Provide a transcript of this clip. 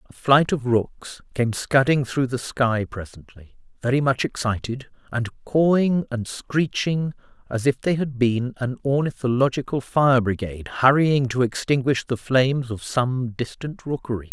A flight of rooks came scudding through the sky presently, very much excited, and cawing and screeching as if they had been an ornithological fire brigade hurrying to extinguish the flames of some distant rookery.